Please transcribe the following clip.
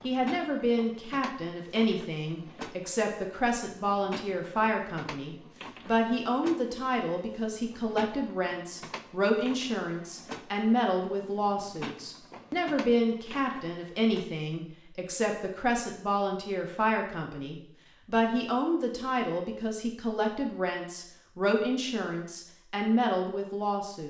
He had never been captain of anything except the Crescent Volunteer Fire Company, but he owned the title because he collected rents, wrote insurance, and meddled with lawsuits. Never been captain of anything except the Crescent Volunteer Fire Company, but he owned the title because he collected rents, wrote insurance, and meddled with lawsuits.